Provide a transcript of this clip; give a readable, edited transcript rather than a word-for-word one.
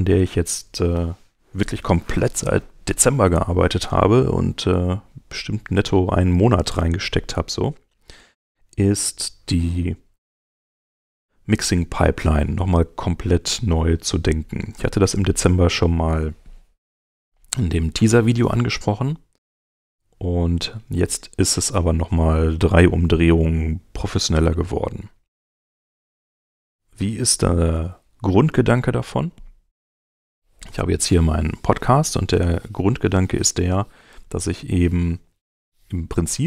an der ich jetzt wirklich komplett seit Dezember gearbeitet habe und bestimmt netto einen Monat reingesteckt habe, so, ist die Mixing Pipeline nochmal komplett neu zu denken. Ich hatte das im Dezember schon mal in dem Teaser-Video angesprochen und jetzt ist es aber nochmal 3 Umdrehungen professioneller geworden. Wie ist der Grundgedanke davon? Ich habe jetzt hier meinen Podcast und der Grundgedanke ist der, dass ich eben im Prinzip